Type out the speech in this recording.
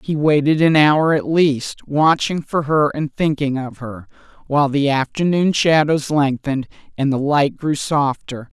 He waited an hour at least, watching for her and thinking of her, while the afternoon shadows lengthened and the light grew softer.